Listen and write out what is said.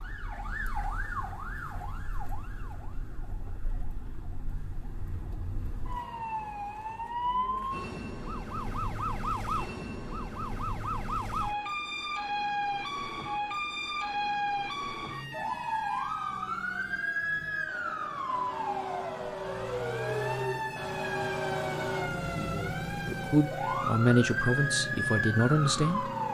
Could I manage a province if I did not understand?